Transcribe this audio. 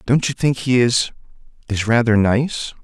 Don't you think he is rather nice?